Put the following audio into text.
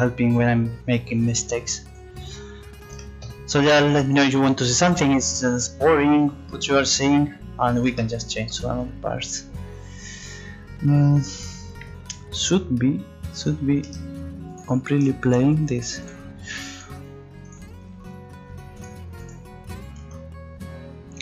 helping when I'm making mistakes. So yeah, let me know if you want to see something is just boring what you are seeing, and we can just change one of the parts. Should be completely plain this.